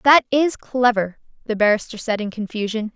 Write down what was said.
That is clever, the barrister said in confusion.